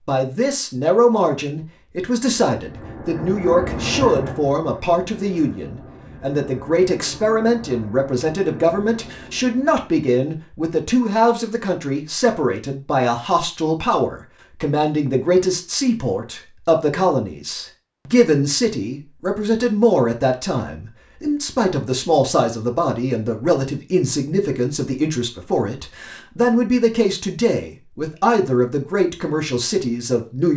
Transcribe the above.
By this narrow margin, it was decided that New York should form a part of the Union, and that the great experiment in representative government should not begin with the two halves of the country separated by a hostile power, commanding the greatest seaport of the colonies. Given City represented more at that time, in spite of the small size of the body and the relative insignificance of the interest before it, than would be the case today with either of the great commercial cities of New